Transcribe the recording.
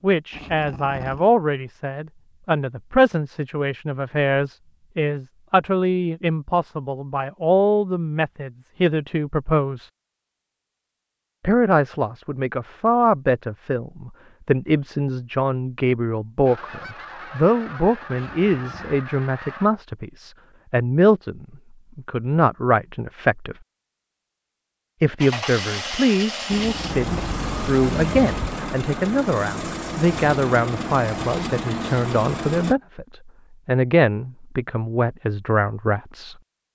which, as I have already said, under the present situation of affairs, is utterly impossible by all the methods hitherto proposed. Paradise Lost would make a far better film than Ibsen's John Gabriel Borkman, though Borkman is a dramatic masterpiece, and Milton could not write an effective. If the observer is pleased, he will sit through again and take another round. They gather round the fire plug that is turned on for their benefit, and again become wet as drowned rats.